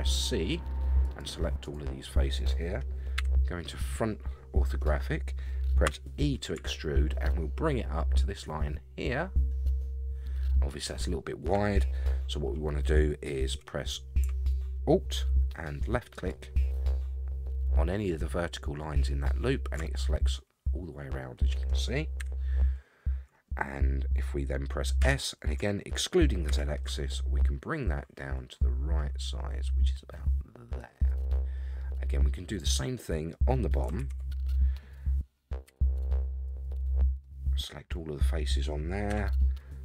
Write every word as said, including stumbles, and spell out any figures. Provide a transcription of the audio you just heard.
C and select all of these faces here. Go into front orthographic, press E to extrude, and we'll bring it up to this line here. Obviously that's a little bit wide, so what we want to do is press Alt and left click on any of the vertical lines in that loop, and it selects all the way around, as you can see. And if we then press S, and again excluding the Z-axis, we can bring that down to the right size, which is about there. Again, we can do the same thing on the bottom. Select all of the faces on there,